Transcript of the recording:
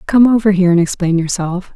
Come over here and explain yourself.